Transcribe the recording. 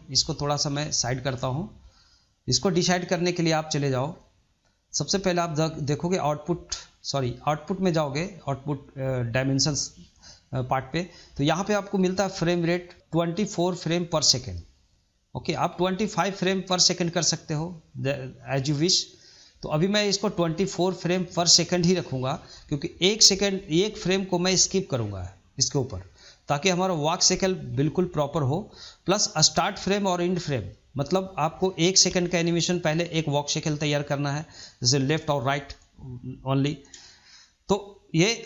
इसको थोड़ा सा मैं साइड करता हूँ। इसको डिसाइड करने के लिए आप चले जाओ, सबसे पहले आप देखोगे आउटपुट में जाओगे, आउटपुट डायमेंशंस पार्ट पे, तो यहाँ पे आपको मिलता है फ्रेम रेट 24 फ्रेम पर सेकेंड। ओके, आप 25 फ्रेम पर सेकेंड कर सकते हो एज यू विश। तो अभी मैं इसको 24 फ्रेम पर सेकेंड ही रखूँगा, क्योंकि एक फ्रेम को मैं स्किप करूँगा इसके ऊपर, ताकि हमारा वॉक साइकिल बिल्कुल प्रॉपर हो। प्लस स्टार्ट फ्रेम और एंड फ्रेम, मतलब आपको 1 सेकेंड का एनिमेशन पहले एक वॉक साइकिल तैयार करना है, जैसे लेफ्ट और राइट ओनली। तो ये